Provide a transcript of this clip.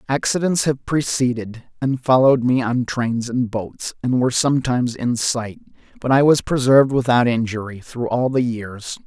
Accidents have preceded and followed me on trains and boats, and were sometimes in sight, but I was preserved without injury through all the years,